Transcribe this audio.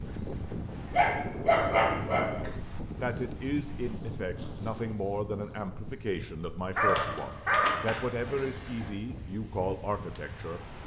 That it is in effect nothing more than an amplification of my first one; that whatever is easy you call architecture,